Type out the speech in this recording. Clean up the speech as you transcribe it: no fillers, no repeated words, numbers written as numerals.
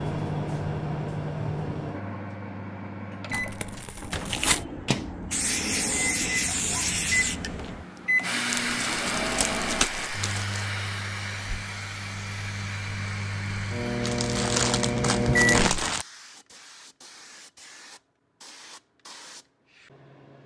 (no speech)